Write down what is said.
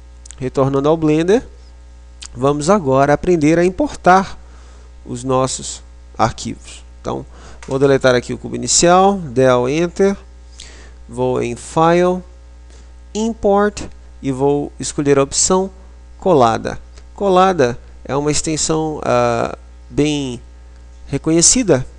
Retornando ao Blender, vamos agora aprender a importar os nossos arquivos. Então, vou deletar aqui o cubo inicial, del Enter, vou em File, Import e vou escolher a opção Colada. Colada é uma extensão bem reconhecida